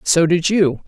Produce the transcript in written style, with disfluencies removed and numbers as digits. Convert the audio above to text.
So did you.